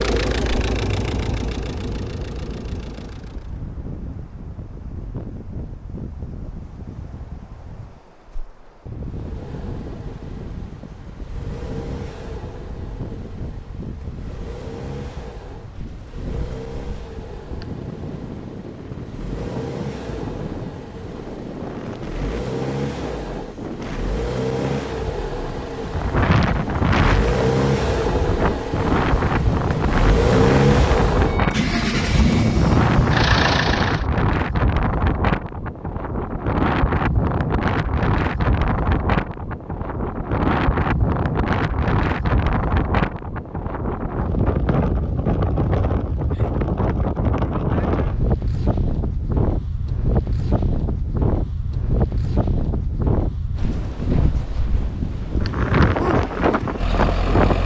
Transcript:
(no speech)